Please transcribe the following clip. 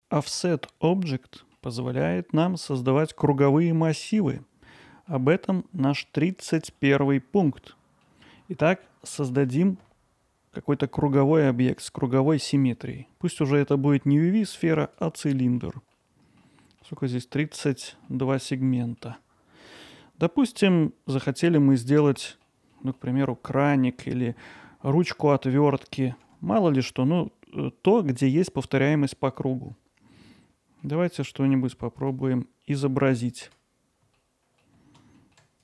Offset Object позволяет нам создавать круговые массивы. Об этом наш 31 пункт. Итак, создадим какой-то круговой объект с круговой симметрией. Пусть уже это будет не UV-сфера, а цилиндр. Сколько здесь? 32 сегмента. Допустим, захотели мы сделать, к примеру, краник или ручку отвертки. Мало ли что, то, где есть повторяемость по кругу. Давайте что-нибудь попробуем изобразить.